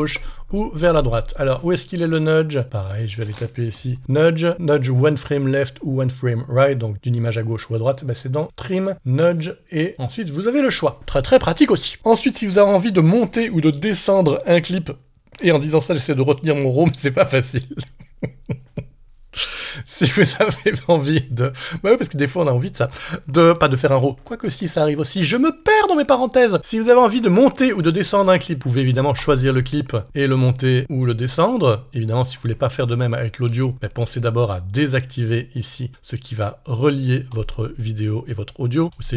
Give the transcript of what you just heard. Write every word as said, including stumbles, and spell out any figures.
gauche ou vers la droite. Alors, où est-ce qu'il est le nudge? Pareil, je vais aller taper ici. Nudge, nudge one frame left ou one frame right, donc d'une image à gauche ou à droite, ben c'est dans Trim, Nudge, et ensuite vous avez le choix. Très très pratique aussi. Ensuite, si vous avez envie de monter ou de descendre un clip, et en disant ça, j'essaie de retenir mon rond, mais c'est pas facile. Si vous avez envie de... Bah oui, parce que des fois on a envie de ça. De... Pas de faire un row. Quoique si ça arrive aussi, je me perds dans mes parenthèses. Si vous avez envie de monter ou de descendre un clip, vous pouvez évidemment choisir le clip et le monter ou le descendre. Évidemment, si vous voulez pas faire de même avec l'audio, bah, pensez d'abord à désactiver ici ce qui va relier votre vidéo et votre audio.